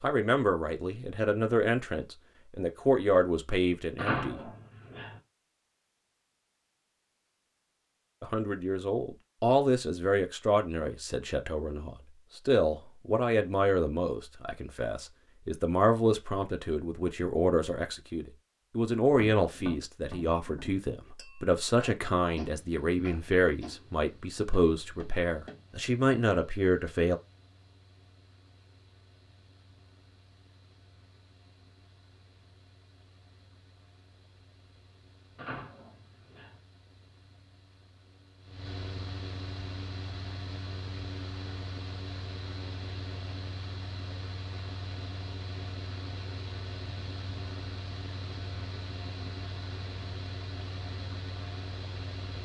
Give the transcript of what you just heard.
I remember rightly, it had another entrance, and the courtyard was paved and empty. 100 years old. All this is very extraordinary, said Chateau Renaud. Still, what I admire the most, I confess, is the marvelous promptitude with which your orders are executed. It was an oriental feast that he offered to them, but of such a kind as the Arabian fairies might be supposed to prepare, that she might not appear to fail.